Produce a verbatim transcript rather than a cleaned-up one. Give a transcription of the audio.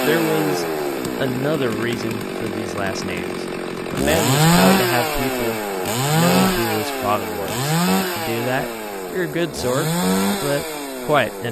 There was another reason for these last names. The man was proud to have people know who his father was. To do that, you're a good sort, but quiet.